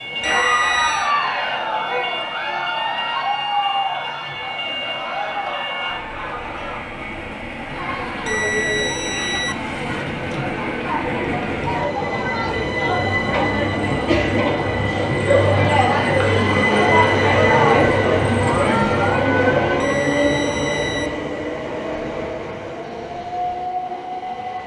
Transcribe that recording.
(no speech)